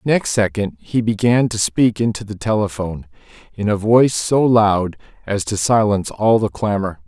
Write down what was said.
Next second, he began to speak into the telephone, in a voice so loud as to silence all the clamor.